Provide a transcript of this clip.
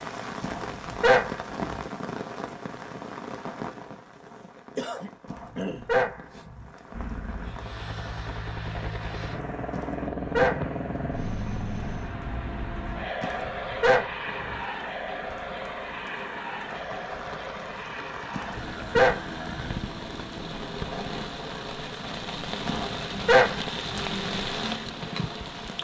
(no speech)